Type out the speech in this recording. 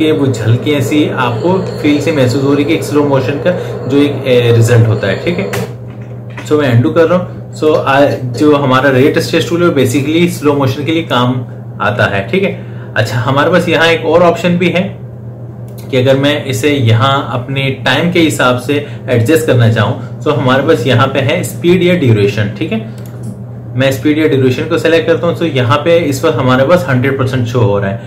ये वो झलके ऐसी आपको फील से महसूस हो रही है कि एक स्लो मोशन का जो एक रिजल्ट होता है। ठीक है, सो मैं एंडू कर रहा हूँ। सो जो हमारा रेट स्ट्रेच टूल है वो बेसिकली स्लो मोशन के लिए काम आता है। ठीक है, अच्छा हमारे पास यहाँ एक और ऑप्शन भी है कि अगर मैं इसे यहाँ अपने टाइम के हिसाब से एडजस्ट करना चाहूँ तो हमारे पास यहाँ पे है स्पीड या ड्यूरेशन। ठीक है, मैं स्पीड या ड्यूरेशन को सेलेक्ट करता हूँ। तो यहाँ पे इस वक्त हमारे पास 100% शो हो रहा है।